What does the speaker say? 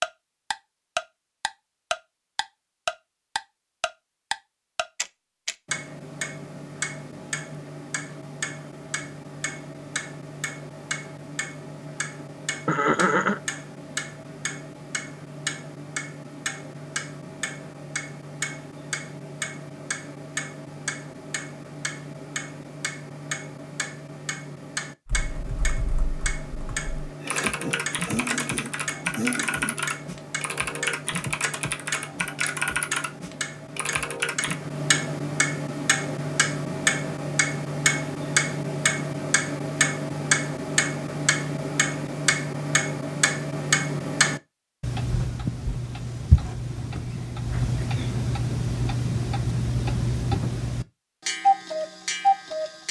(no speech)